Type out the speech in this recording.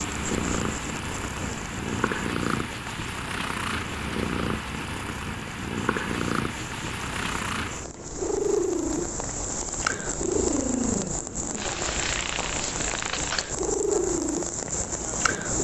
(no speech)